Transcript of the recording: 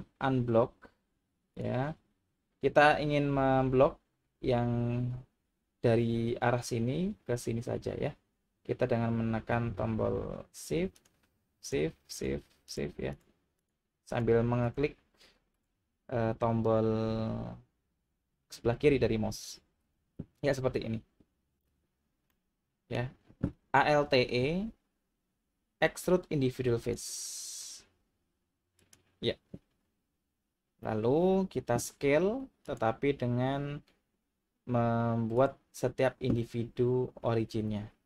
unblock ya. Kita ingin memblok yang dari arah sini ke sini saja ya. Kita dengan menekan tombol shift ya, sambil mengeklik tombol sebelah kiri dari mouse ya, seperti ini ya. ALTE, extrude individual face ya. Lalu kita scale, tetapi dengan membuat setiap individu originnya